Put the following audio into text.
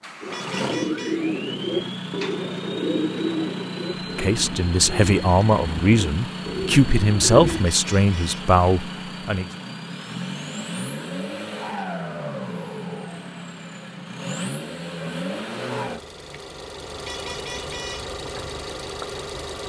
Cased in this heavy armour of reason, Cupid himself may strain his bow and